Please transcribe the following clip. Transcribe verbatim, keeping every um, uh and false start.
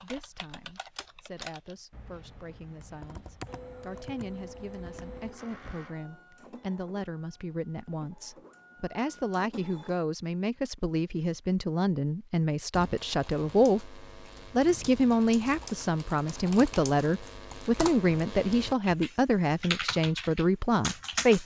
"This time," said Athos, first breaking the silence, "D'Artagnan has given us an excellent program, and the letter must be written at once. But as the lackey who goes may make us believe he has been to London, and may stop at Châtellerault, let us give him only half the sum promised him with the letter, with an agreement that he shall have the other half in exchange for the reply. Faith,